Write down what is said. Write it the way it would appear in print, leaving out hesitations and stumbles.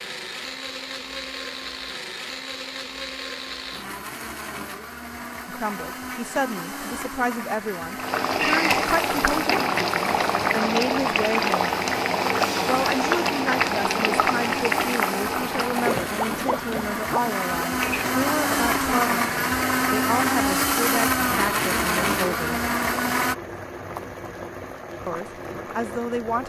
Crumbled. He suddenly, to the surprise of everyone, turned quite composed and made his way home. Well, I knew it would be nice to us in this kind of good feeling which we shall remember and intend to remember all our lives. We were about 12. They all had their school-bags packed in their clothing. Of course, as though they wanted